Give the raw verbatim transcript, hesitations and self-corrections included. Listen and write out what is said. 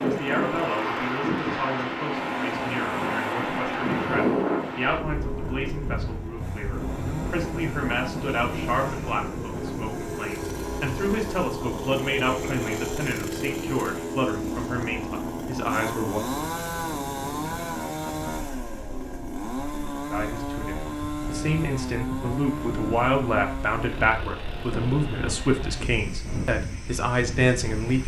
The Arabella will be Elizabeth Holland Coast placed near near northwestern Utrecht. The outlines of the blazing vessel grew clearer. Presently her mast stood out sharp and black above the smoke and flames, and through his telescope Blood made out plainly the pennant of Saint George fluttering from her maintop. His eyes were watering. Guidance tuned in. The same instant, the loop with a wild laugh bounded backward, with a movement as swift as Kane's. His eyes dancing and leaping.